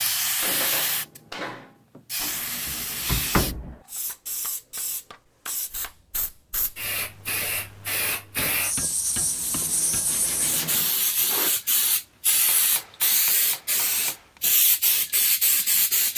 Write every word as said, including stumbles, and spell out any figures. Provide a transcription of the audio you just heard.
(no speech)